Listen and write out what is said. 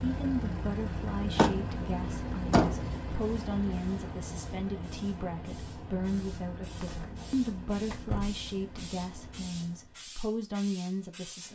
Even the butterfly-shaped gas flames posed on the ends of the suspended T-bracket burned without a flicker.